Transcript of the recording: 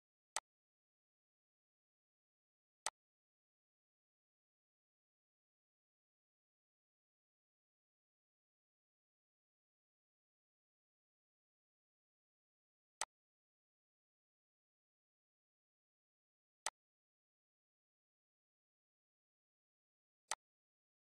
(no speech)